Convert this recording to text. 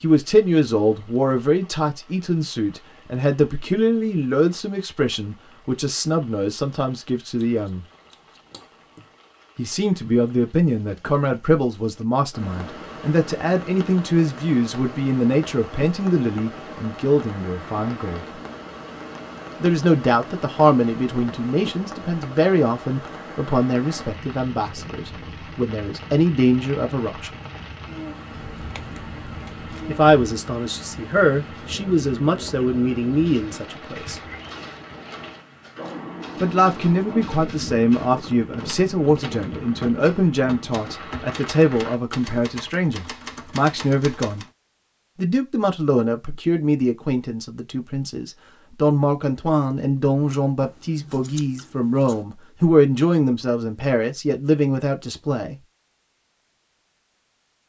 He was 10 years old, wore a very tight Eton suit, and had the peculiarly loathsome expression which a snub-nose sometimes gives to the young. He seemed to be of the opinion that Comrade Prebble's was the mastermind, and that to add anything to his views would be in the nature of painting the lily and gilding the refined gold. There is no doubt that the harmony between two nations depends very often upon their respective ambassadors, when there is any danger of a rupture. If I was astonished to see her, she was as much so in meeting me in such a place. But life can never be quite the same after you've upset a water jug into an open jam tart at the table of a comparative stranger. Mike's nerve had gone. The Duc de Matalona procured me the acquaintance of the two princes, Don Marc-Antoine and Don Jean-Baptiste Bourguise from Rome, who were enjoying themselves in Paris, yet living without display.